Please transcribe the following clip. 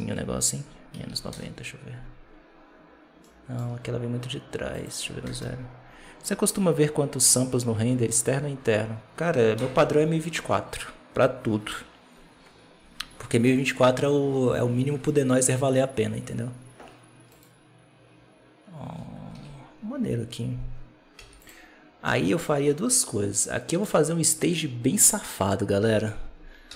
O negócio, hein? Menos 90, deixa eu ver. Não, aquela vem muito de trás. Deixa eu ver no 0. Você costuma ver quantos samples no render, externo ou interno? Cara, meu padrão é 1024. Pra tudo. Porque 1024 é o mínimo pro denoiser valer a pena, entendeu? Maneiro aqui. Aí eu faria duas coisas. Aqui eu vou fazer um stage bem safado, galera.